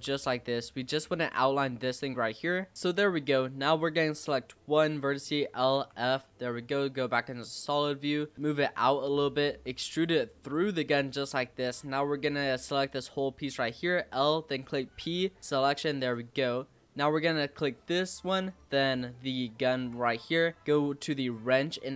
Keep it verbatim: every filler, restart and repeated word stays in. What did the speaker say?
just like this. We just want to outline this thing right here. So there we go. Now we're going to select one vertex L F. There we go. Go back into solid view, move it out a little bit, extrude it through the gun just like this. Now we're going to select this whole piece right here, L, then click P, selection. There we go. Now we're going to click this one, then the gun right here, go to the wrench and